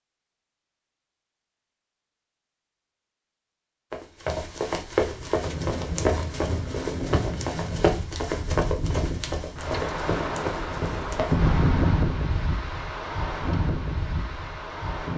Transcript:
(no speech)